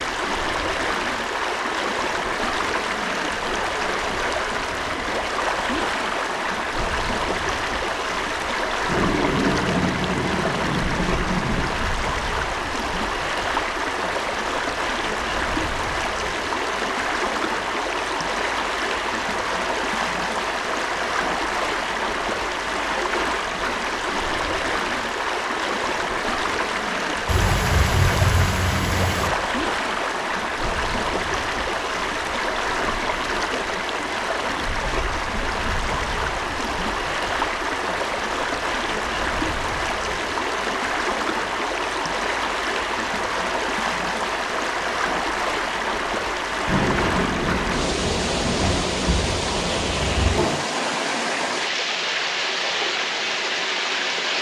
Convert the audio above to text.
(no speech)